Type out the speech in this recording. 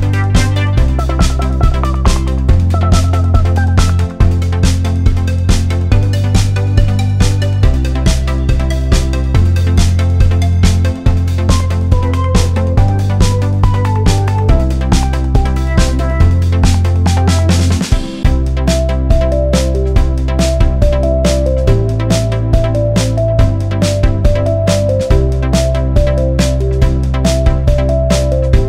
(no speech)